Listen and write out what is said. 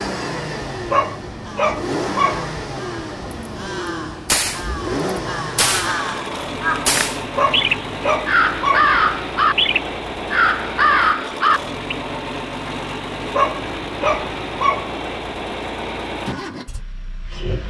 (no speech)